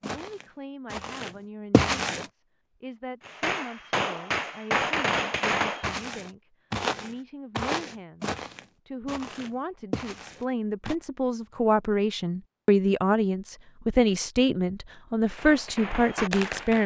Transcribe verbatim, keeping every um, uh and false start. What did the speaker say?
The only claim I have on your inheritance is that some months ago I attended with Mister Eubank a meeting of Monahan's, to whom he wanted to explain the principles of cooperation, the audience with any statement on the first two parts of the experiment.